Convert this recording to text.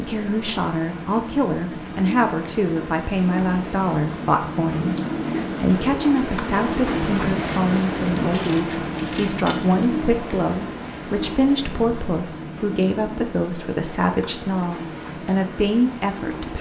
care who shot her. I'll kill her, and have her too if I pay my last $1, thought Corny. And catching up a stout bit of timber falling from the old roof, he struck one quick blow, which finished poor Puss, who gave up the ghost with a savage snarl and a vain effort to